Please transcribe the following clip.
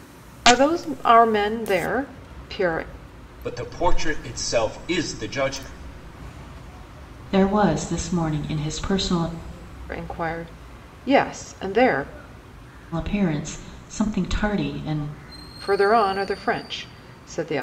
Are those our men there, Pierre? But the portrait itself is the judgment. There was this morning in his personal inquired. Yes, and there appearance something tardy and further on are the French, said the